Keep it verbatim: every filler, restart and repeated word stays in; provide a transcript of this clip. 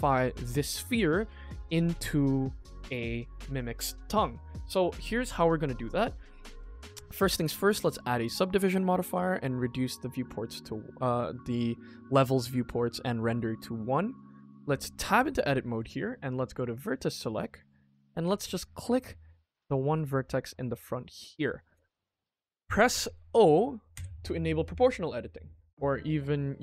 modify this sphere into a Mimic's tongue. So here's how we're going to do that. First things first, let's add a subdivision modifier and reduce the viewports to uh, the levels viewports and render to one. Let's tab into edit mode here and let's go to vertex select and let's just click the one vertex in the front here. Press O to enable proportional editing, or even